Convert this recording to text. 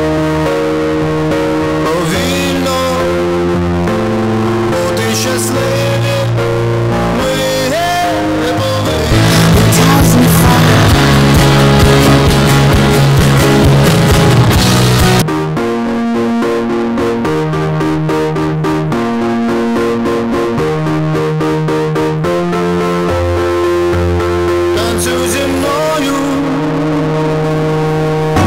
(no speech)